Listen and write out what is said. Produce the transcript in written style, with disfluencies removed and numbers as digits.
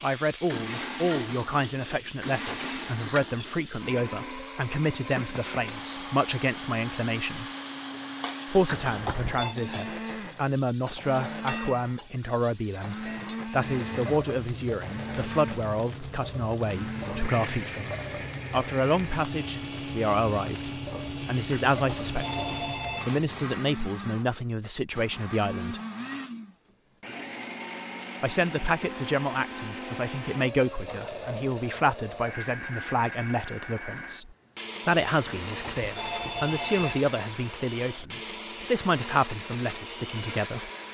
I've read all your kind and affectionate letters, and have read them frequently over, and committed them to the flames, much against my inclination. Forsitan per transita, anima nostra aquam interrobilem. That is, the water of his urine, the flood whereof, cutting our way, took our feet from us. After a long passage, we are arrived, and it is as I suspected. The ministers at Naples know nothing of the situation of the island. I send the packet to General Acton, as I think it may go quicker, and he will be flattered by presenting the flag and letter to the Prince. That it has been is clear, and the seal of the other has been clearly opened. This might have happened from letters sticking together.